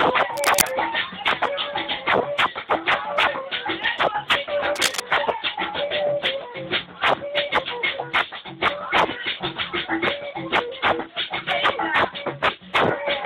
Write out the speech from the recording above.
(no speech)